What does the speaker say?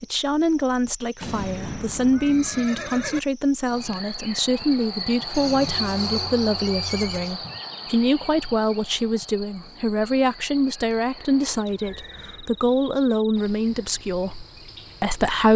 It shone and glanced like fire, the sunbeams seemed to concentrate themselves on it, and certainly the beautiful white hand looked the lovelier for the ring. She knew quite well what she was doing. Her every action was direct and decided. The goal alone remained obscure. Yes, but how